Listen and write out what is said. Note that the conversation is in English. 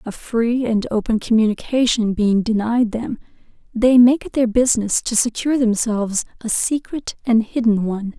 of free and open communication being denied them, they make it their business to secure themselves a secret and hidden one.